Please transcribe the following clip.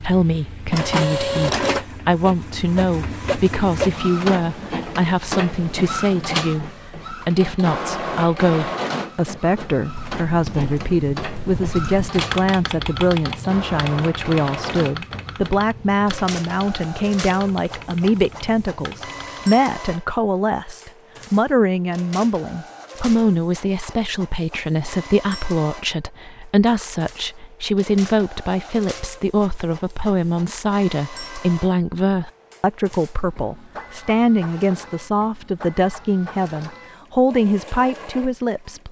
"Tell me," continued he, "I want to know, because if you were, I have something to say to you, and if not, I'll go." "A spectre," her husband repeated, with a suggestive glance at the brilliant sunshine in which we all stood. The black mass on the mountain came down like amoebic tentacles, met and coalesced, muttering and mumbling. Pomona was the especial patroness of the apple orchard, and as such she was invoked by Phillips, the author of a poem on cider, in blank verse. Electrical purple, standing against the soft of the dusking heaven, holding his pipe to his lips,